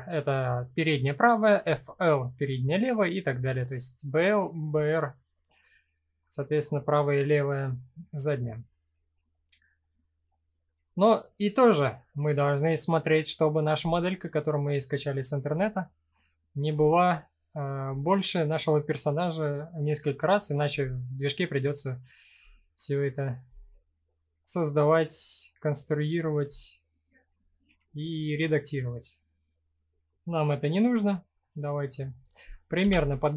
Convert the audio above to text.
это передняя правая, FL передняя левая и так далее. То есть BL, BR, соответственно, правая и левая задняя. Но и тоже мы должны смотреть, чтобы наша моделька, которую мы скачали с интернета, не была больше нашего персонажа несколько раз, иначе в движке придется все это создавать, конструировать и редактировать. Нам это не нужно. Давайте примерно подготовим.